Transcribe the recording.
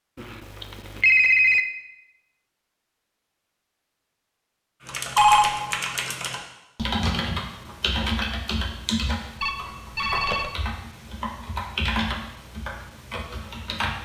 (no speech)